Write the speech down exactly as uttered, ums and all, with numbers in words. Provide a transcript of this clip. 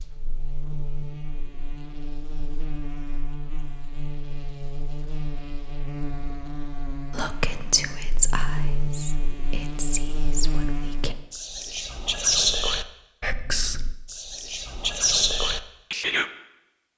Look into its eyes. It sees what we can. X.